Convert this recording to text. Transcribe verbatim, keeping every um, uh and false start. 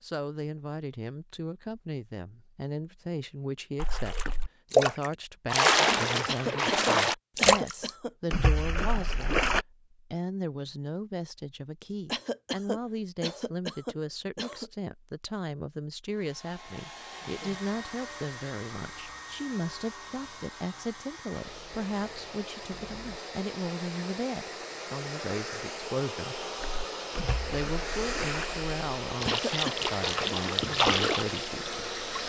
So they invited him to accompany them, an invitation which he accepted with arched back and resounding. Yes, the door was locked, and there was no vestige of a key. And while these dates limited to a certain extent the time of the mysterious happening, it did not help them very much. She must have dropped it accidentally, perhaps when she took it off, and it rolled into the bed. On the days of the explosion, they were put in a corral on the south side of the barn for one thirty people.